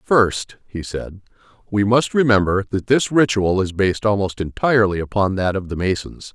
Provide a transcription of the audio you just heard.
"First," he said, "we must remember that this ritual is based almost entirely upon that of the Masons.